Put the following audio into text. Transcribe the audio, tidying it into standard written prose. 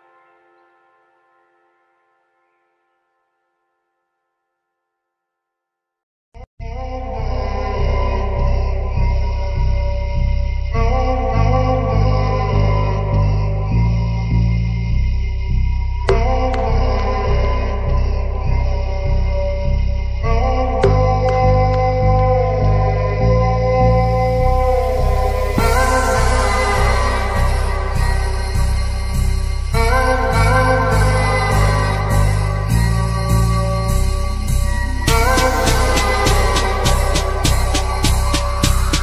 (no speech)